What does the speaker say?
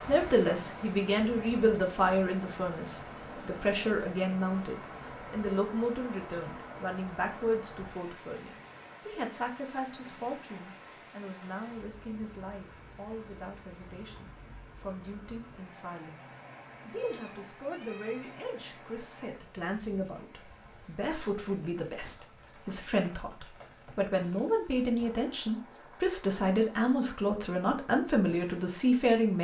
Nevertheless, he began to rebuild the fire in the furnace. The pressure again mounted, and the locomotive returned, running backwards to Fort Kearny. He had sacrificed his fortune, and was now risking his life, all without hesitation, from duty in silence. "We'll have to skirt the very edge," Chris said, glancing about. Barefoot would be the best, his friend thought. But when no one paid any attention, Chris decided Amos's clothes were not unfamiliar to the seafaring men